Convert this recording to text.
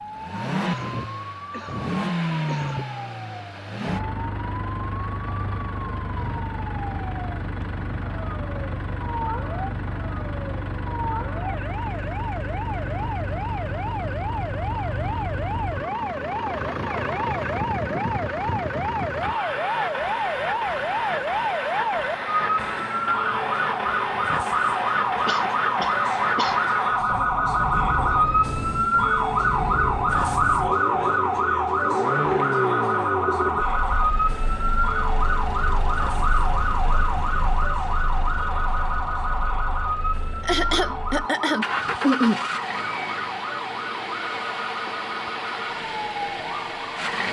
(no speech)